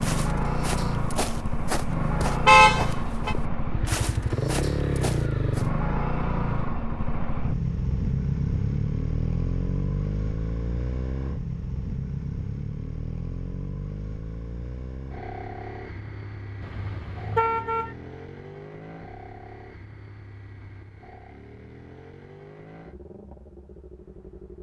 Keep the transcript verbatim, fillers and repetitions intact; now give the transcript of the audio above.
(no speech)